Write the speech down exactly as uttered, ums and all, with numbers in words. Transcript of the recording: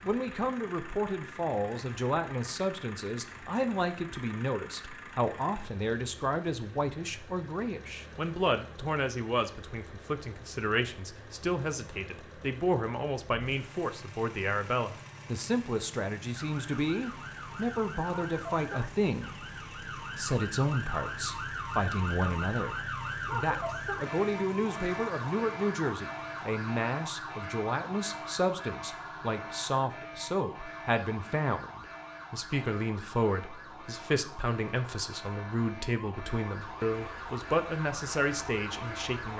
When we come to reported falls of gelatinous substances, I'd like it to be noticed how often they are described as whitish or grayish. When Blood, torn as he was between conflicting considerations, still hesitated, they bore him almost by main force aboard the Arabella. The simplest strategy seems to be, never bother to fight a thing. Set its own parts, fighting one another. That, according to a newspaper of Newark, New Jersey, a mass of gelatinous substance, like soft soap, had been found. The speaker leaned forward, his fist pounding emphasis on the rude table between them. It was but a necessary stage in the shaping